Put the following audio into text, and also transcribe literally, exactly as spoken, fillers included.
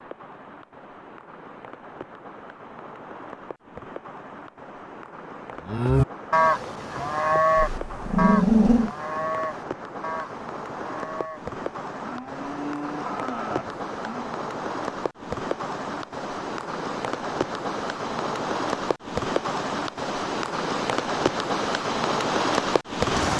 (no speech)